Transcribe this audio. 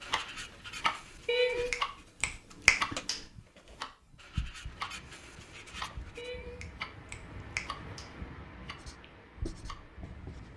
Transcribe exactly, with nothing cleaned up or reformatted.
(no speech)